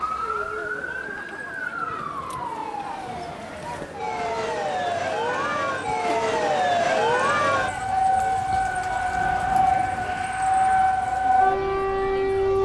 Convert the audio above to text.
(no speech)